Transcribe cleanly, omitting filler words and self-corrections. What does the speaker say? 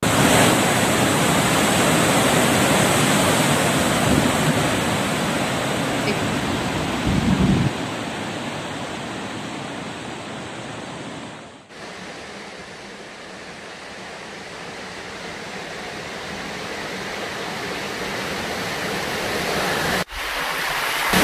(no speech)